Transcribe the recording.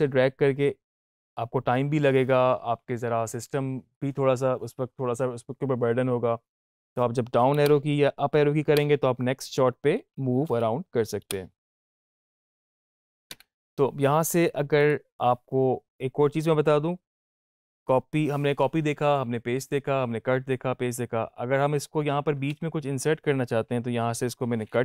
से ड्रैग करके आपको टाइम भी लगेगा, आपके ज़रा सिस्टम भी थोड़ा सा उस पर बर्डन होगा। तो आप जब डाउन एरो की या अप एरो की करेंगे तो आप नेक्स्ट शॉट पे मूव अराउंड कर सकते हैं। तो यहाँ से अगर आपको एक और चीज़ मैं बता दूँ, हमने कॉपी देखा, हमने पेस्ट देखा, हमने कट देखा, पेस्ट देखा। अगर हम इसको यहाँ पर बीच में कुछ इंसर्ट करना चाहते हैं तो यहाँ से इसको मैंने कट